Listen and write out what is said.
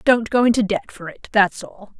Don't go into debt for it, that's all.